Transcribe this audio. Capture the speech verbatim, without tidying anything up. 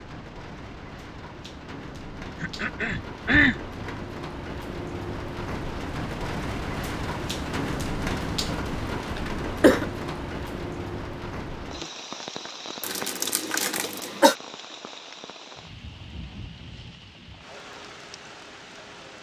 (no speech)